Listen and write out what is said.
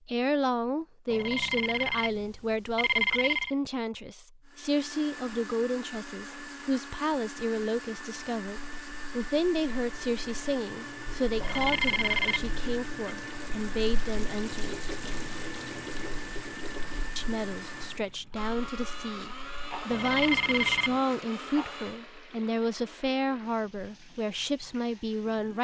Ere long, they reached another island where dwelt a great enchantress, Circe of the Golden Tresses, whose palace Eurylochus discovered. Within they heard Circe singing, so they called to her and she came forth and bade them enter. Meadows stretched down to the sea. The vines grew strong and fruitful, and there was a fair harbor where ships might be run right